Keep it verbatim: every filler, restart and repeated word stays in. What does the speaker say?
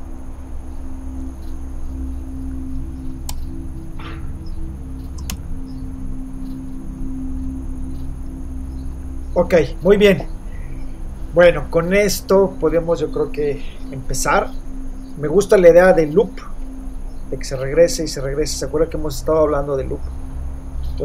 Ok, muy bien. Bueno, con esto podemos, yo creo que empezar. Me gusta la idea del loop, de que se regrese y se regrese. ¿Se acuerda que hemos estado hablando del loop?